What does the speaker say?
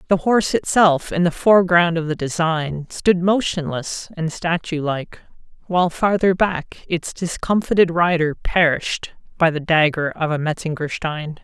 The horse itself, in the foreground of the design, stood motionless and statue-like, while farther back its discomfited rider perished by the dagger of a Metzengerstein.